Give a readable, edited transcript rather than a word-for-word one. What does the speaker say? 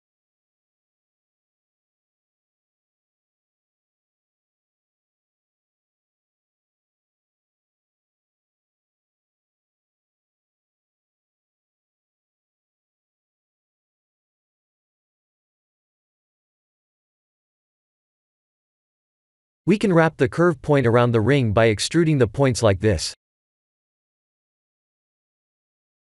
We can wrap the curve point around the ring by extruding the points like this.